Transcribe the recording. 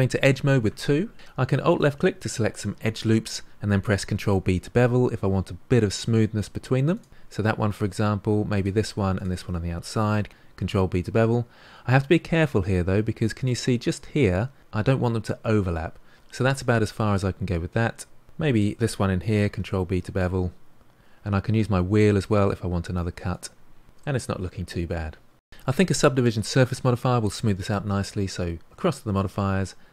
Into edge mode with 2, I can alt left click to select some edge loops and then press Ctrl B to bevel if I want a bit of smoothness between them. So that one, for example, maybe this one and this one on the outside, Ctrl B to bevel. I have to be careful here though, because can you see just here, I don't want them to overlap. So that's about as far as I can go with that. Maybe this one in here, Ctrl B to bevel. And I can use my wheel as well if I want another cut. And it's not looking too bad. I think a subdivision surface modifier will smooth this out nicely, so across to the modifiers,